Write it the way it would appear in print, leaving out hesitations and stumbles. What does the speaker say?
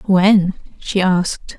When? She asked.